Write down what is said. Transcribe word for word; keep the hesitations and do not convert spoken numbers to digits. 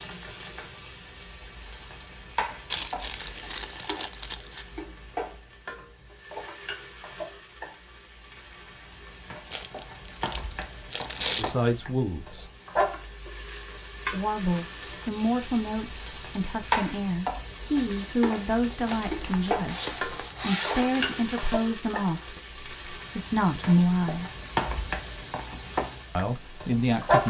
Besides wolves, warble, immortal notes, and Tuscan air, he who of those delights can judge, and spare to interpose them oft, is not unwise. While in the act of